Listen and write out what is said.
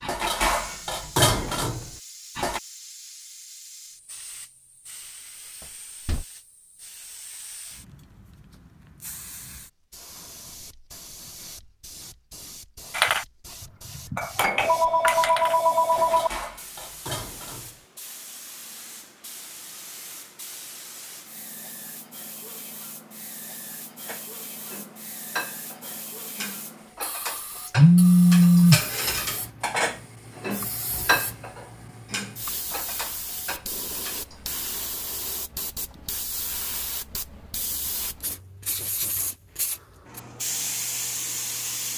(no speech)